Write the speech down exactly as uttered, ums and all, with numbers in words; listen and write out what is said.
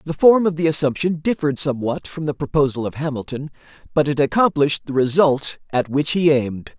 The form of the assumption differed somewhat from the proposal of Hamilton, but it accomplished the result at which he aimed.